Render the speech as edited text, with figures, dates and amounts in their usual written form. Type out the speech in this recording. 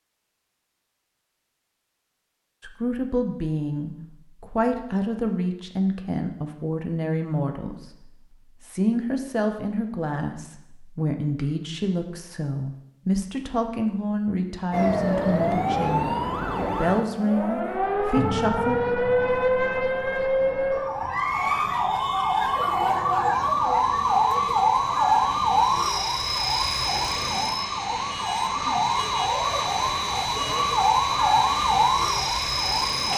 Scrutable being, quite out of the reach and ken of ordinary mortals, seeing herself in her glass, where indeed she looks so, Mr. Tulkinghorn retires into another chamber. Bells ring, feet shuffle.